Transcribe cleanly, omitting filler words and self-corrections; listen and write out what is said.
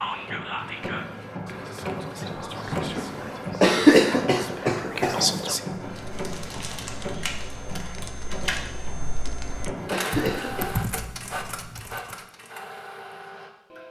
(no speech)